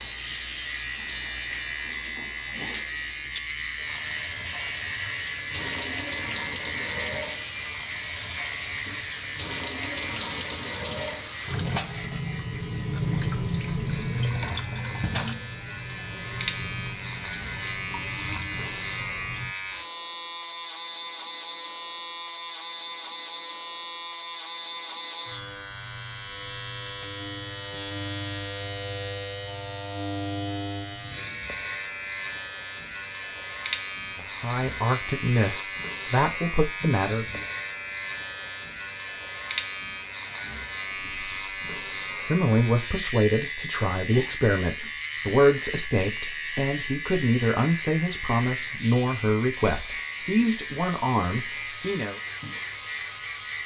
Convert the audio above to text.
High Arctic mists. That will put the matter. Simile was persuaded to try the experiment. The words escaped, and he could neither unsay his promise nor her request. Seized one arm, Ino